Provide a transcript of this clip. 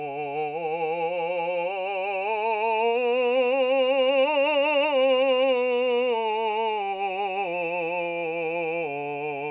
(no speech)